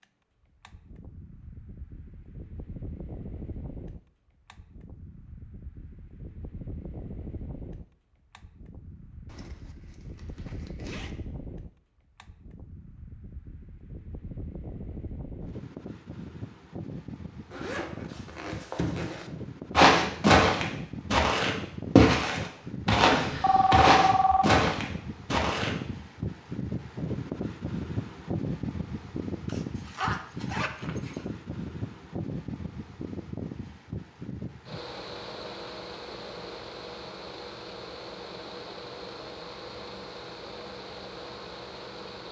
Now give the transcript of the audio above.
(no speech)